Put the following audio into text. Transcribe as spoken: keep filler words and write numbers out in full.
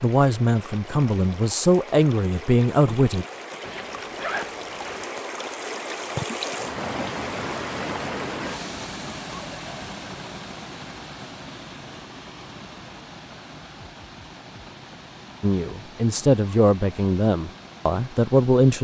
The wise man from Cumberland was so angry at being outwitted you instead of your begging them that what will interest